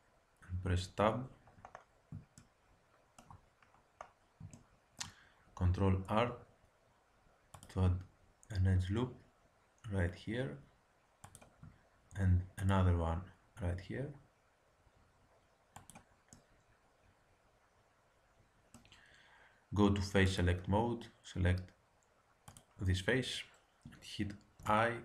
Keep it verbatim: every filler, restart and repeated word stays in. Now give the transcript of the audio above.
and press tab, control R to add an edge loop right here and another one right here. Go to face select mode, select this face, hit I